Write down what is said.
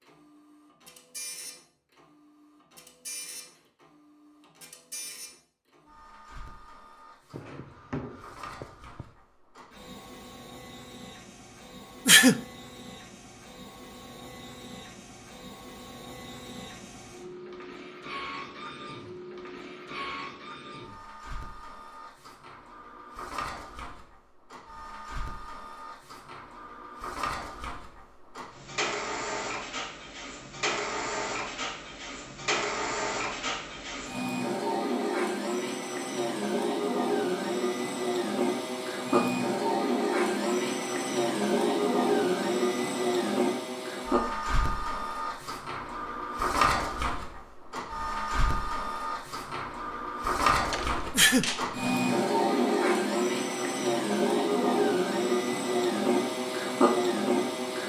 (no speech)